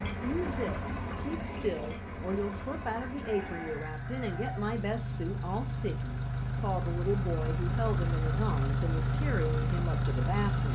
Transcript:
Unzip. Keep still, or you'll slip out of the apron you're wrapped in and get my best suit all sticky, called the little boy who held him in his arms and was carrying him up to the bathroom.